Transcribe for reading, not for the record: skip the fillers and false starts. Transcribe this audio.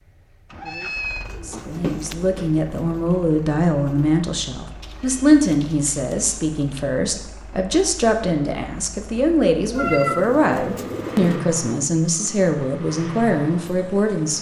He was looking at the Ormolu dial on the mantel shelf. "Miss Linton," he says, speaking first, "I've just dropped in to ask if the young ladies would go for a ride." Near Christmas, and Mrs. Harewood was inquiring for a boarding school.